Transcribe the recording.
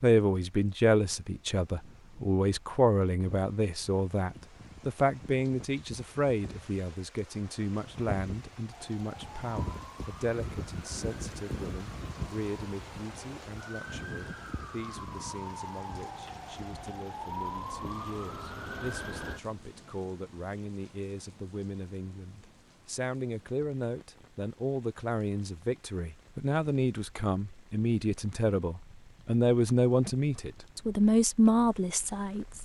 They have always been jealous of each other, always quarrelling about this or that, the fact being that each is afraid of the other's getting too much land and too much power. A delicate and sensitive woman, reared amid beauty and luxury, these were the scenes among which she was to live for nearly 2 years. This was the trumpet call that rang in the ears of the women of England, sounding a clearer note than all the clarions of victory. But now the need was come, immediate and terrible, and there was no one to meet it. It were the most marvellous sights